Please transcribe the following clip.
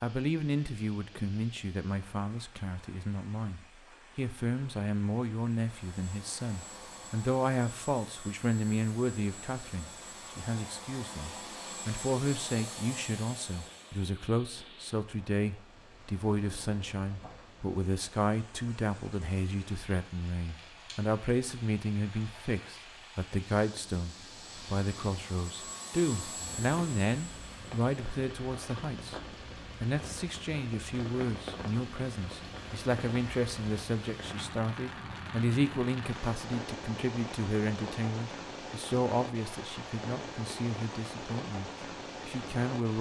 I believe an interview would convince you that my father's character is not mine. He affirms I am more your nephew than his son, and though I have faults which render me unworthy of Catherine, she has excused them, and for her sake you should also. It was a close, sultry day, devoid of sunshine, but with a sky too dappled and hazy to threaten rain, and our place of meeting had been fixed at the guide stone by the crossroads. Do, now and then, ride with her towards the heights, and let us exchange a few words in your presence. His lack of interest in the subject she started, and his equal incapacity to contribute to her entertainment, is so obvious that she could not conceal her disappointment. If you can, we'll